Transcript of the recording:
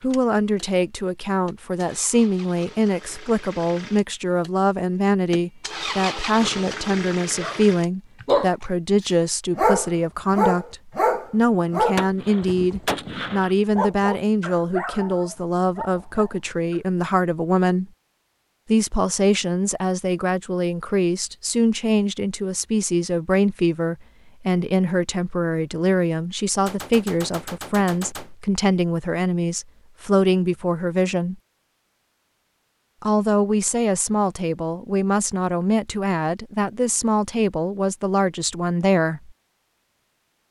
who will undertake to account for that seemingly inexplicable mixture of love and vanity, that passionate tenderness of feeling, that prodigious duplicity of conduct? No one can, indeed, not even the bad angel who kindles the love of coquetry in the heart of a woman. These pulsations, as they gradually increased, soon changed into a species of brain fever, and in her temporary delirium she saw the figures of her friends, contending with her enemies, floating before her vision. Although we say a small table, we must not omit to add that this small table was the largest one there.